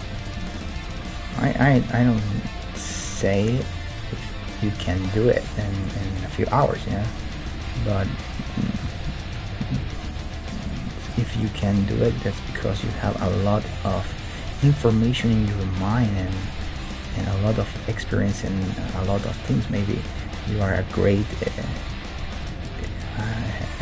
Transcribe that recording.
I don't say if you can do it in a few hours, yeah, but if you can do it, that's because you have a lot of information in your mind and a lot of experience and a lot of things. Maybe you are a great